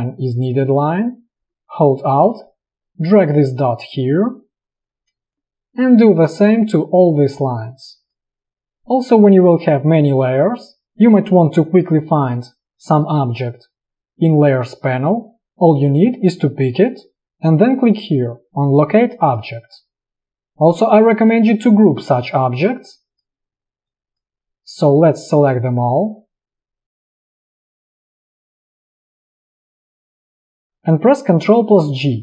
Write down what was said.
is needed line, hold Alt, drag this dot here, and do the same to all these lines. Also, when you will have many layers, you might want to quickly find some object in Layers panel. All you need is to pick it, and then click here on Locate Object. Also, I recommend you to group such objects. So let's select them all, and press Ctrl+G